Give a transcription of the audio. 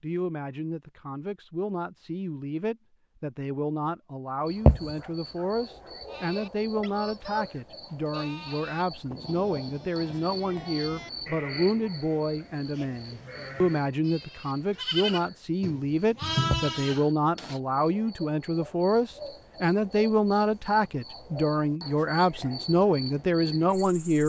Do you imagine that the convicts will not see you leave it, that they will not allow you to enter the forest, and that they will not attack it during your absence, knowing that there is no one here but a wounded boy and a man? Do you imagine that the convicts will not see you leave it, that they will not allow you to enter the forest, and that they will not attack it during your absence, knowing that there is no one here